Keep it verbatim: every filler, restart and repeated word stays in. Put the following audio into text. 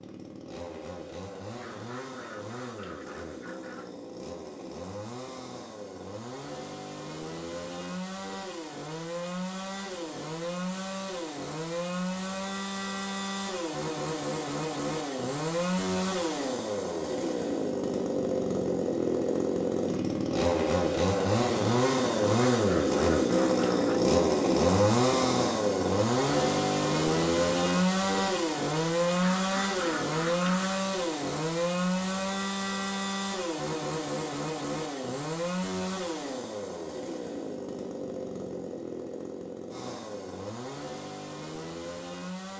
(no speech)